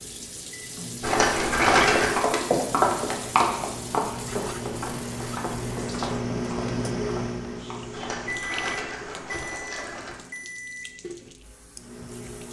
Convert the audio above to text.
(no speech)